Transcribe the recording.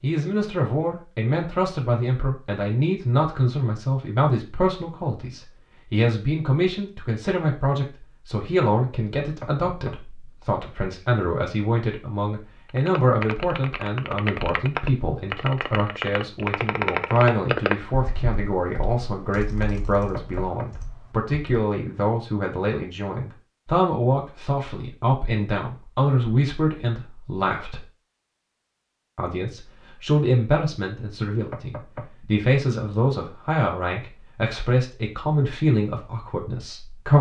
He is Minister of War, a man trusted by the Emperor, and I need not concern myself about his personal qualities. He has been commissioned to consider my project, so he alone can get it adopted, thought Prince Andrew as he waited among a number of important and unimportant people in Count Arrakshev's waiting room. Finally, to the fourth category also a great many brothers belonged, particularly those who had lately joined. Some walked thoughtfully up and down, others whispered and laughed. Audience showed embarrassment and servility. The faces of those of higher rank expressed a common feeling of awkwardness.